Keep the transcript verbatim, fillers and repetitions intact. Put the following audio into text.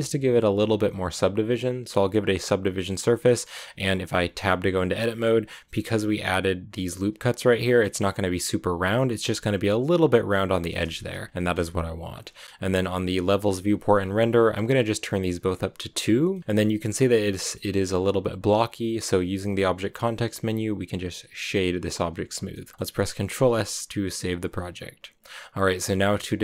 to give it a little bit more subdivision. So I'll give it a subdivision surface, and if I tab to go into edit mode, because we added these loop cuts right here, it's not going to be super round, it's just going to be a little bit round on the edge there, and that is what I want. And then on the levels viewport and render, I'm going to just turn these both up to two, and then you can see that it is, it is a little bit blocky, so using the object context menu, we can just shade this object smooth. Let's press control S to save the project. Alright, so now to